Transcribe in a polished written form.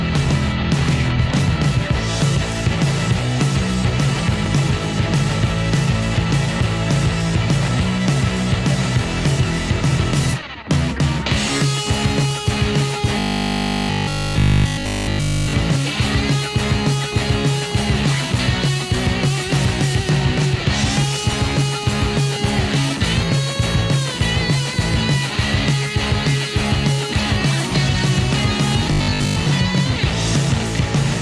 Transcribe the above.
(no speech)